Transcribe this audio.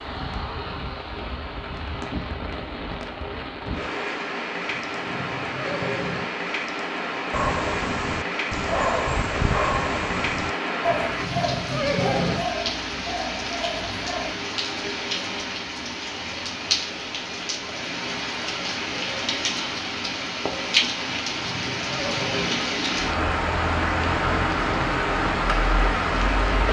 (no speech)